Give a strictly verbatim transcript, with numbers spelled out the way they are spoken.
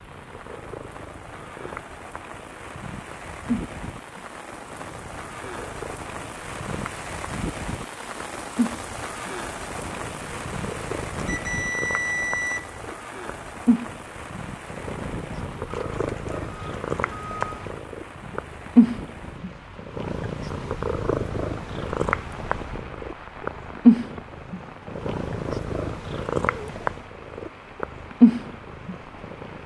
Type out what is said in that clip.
(no speech)